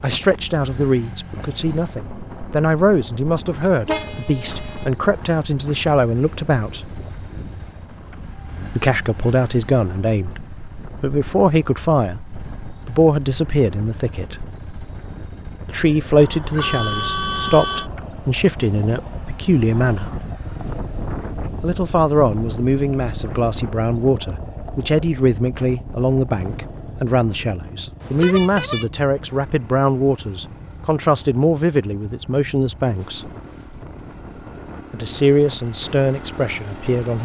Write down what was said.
I stretched out of the reeds, but could see nothing. Then I rose, and he must have heard the beast, and crept out into the shallow and looked about. Lukashka pulled out his gun and aimed, but before he could fire, the boar had disappeared in the thicket. The tree floated to the shallows, stopped, and shifted in a peculiar manner. A little farther on was the moving mass of glassy brown water, which eddied rhythmically along the bank and ran the shallows. The moving mass of the Terek's rapid brown waters contrasted more vividly with its motionless banks, and a serious and stern expression appeared on